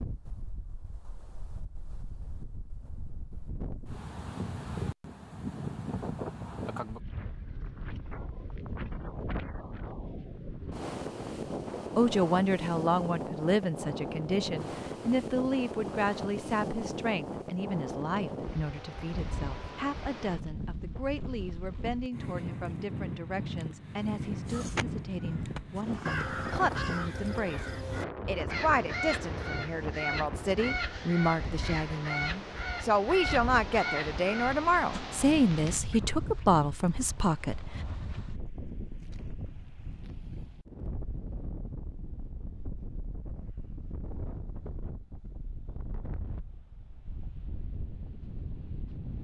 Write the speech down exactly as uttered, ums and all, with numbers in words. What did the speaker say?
Как бы... Ojo wondered how long one could live in such a condition, and if the leaf would gradually sap his strength and even his life in order to feed itself. Half a dozen of the great leaves were bending toward him from different directions, and as he stood hesitating, one of them clutched him in its embrace. "It is quite a distance from here to the Emerald City," remarked the Shaggy Man, "so we shall not get there today nor tomorrow." Saying this, he took a bottle from his pocket